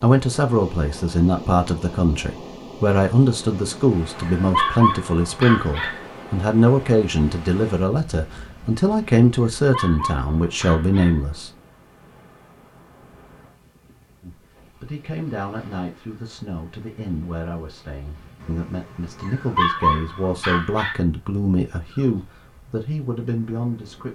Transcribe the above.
I went to several places in that part of the country, where I understood the schools to be most plentifully sprinkled, and had no occasion to deliver a letter until I came to a certain town which shall be nameless. But he came down at night through the snow to the inn where I was staying, and that met Mr. Nickleby's gaze wore so black and gloomy a hue that he would have been beyond description.